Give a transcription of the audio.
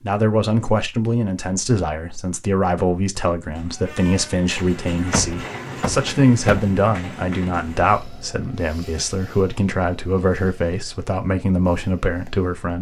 Now there was unquestionably an intense desire, since the arrival of these telegrams, that Phineas Finn should retain his seat. "Such things have been done, I do not doubt," said Madame Goesler, who had contrived to avert her face without making the motion apparent to her friend.